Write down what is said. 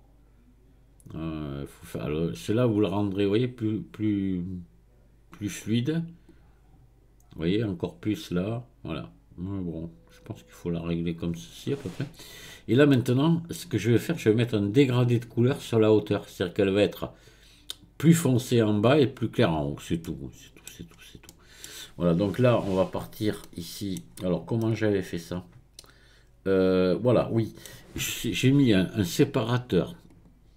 Faut faire, alors, cela vous le rendrez, vous voyez, plus fluide. Vous voyez, encore plus là, voilà. Bon, je pense qu'il faut la régler comme ceci à peu près. Et là maintenant, ce que je vais faire, je vais mettre un dégradé de couleur sur la hauteur. C'est-à-dire qu'elle va être plus foncée en bas et plus claire en haut. C'est tout, c'est tout. Voilà, donc là, on va partir ici. Alors, comment j'avais fait ça? Voilà, oui. J'ai mis un séparateur